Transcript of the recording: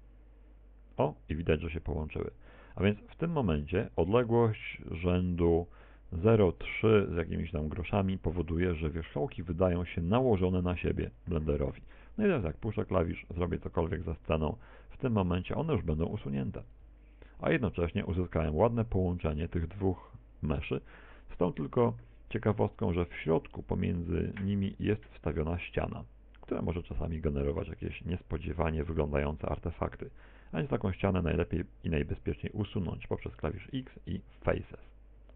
O, i widać, że się połączyły. A więc w tym momencie odległość rzędu 0,3 z jakimiś tam groszami powoduje, że wierzchołki wydają się nałożone na siebie blenderowi. No i teraz jak puszczę klawisz, zrobię cokolwiek za sceną, w tym momencie one już będą usunięte. A jednocześnie uzyskałem ładne połączenie tych dwóch meszy, z tą tylko ciekawostką, że w środku pomiędzy nimi jest wstawiona ściana, która może czasami generować jakieś niespodziewanie wyglądające artefakty. A więc taką ścianę najlepiej i najbezpieczniej usunąć poprzez klawisz X i Faces.